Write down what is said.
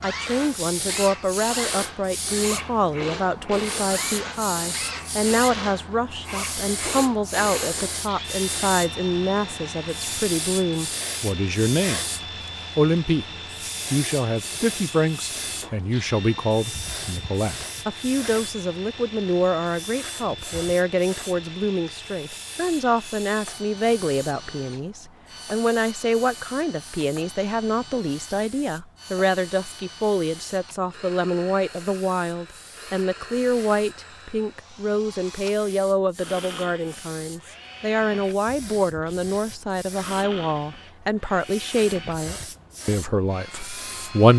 I trained one to go up a rather upright green holly about 25 feet high, and now it has rushed up and tumbles out at the top and sides in masses of its pretty bloom. What is your name? Olympie. You shall have 50 francs, and you shall be called Nicolette. A few doses of liquid manure are a great help when they are getting towards blooming strength. Friends often ask me vaguely about peonies, and when I say what kind of peonies, they have not the least idea. The rather dusky foliage sets off the lemon white of the wild, and the clear white, pink, rose, and pale yellow of the double garden kinds. They are in a wide border on the north side of the high wall, and partly shaded by it. Of her life. One